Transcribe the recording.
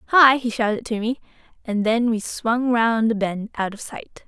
"Hi," he shouted to me, and then we swung round the bend out of sight.